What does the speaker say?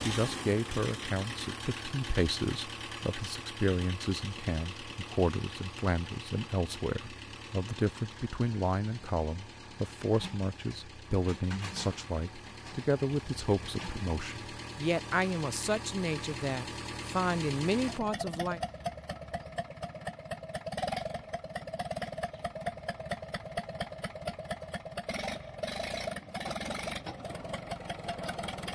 He thus gave her accounts at 15 paces of his experiences in camp, in quarters, in Flanders, and elsewhere, of the difference between line and column, of forced marches, billeting, and such like, together with his hopes of promotion. Yet I am of such nature that, find in many parts of life,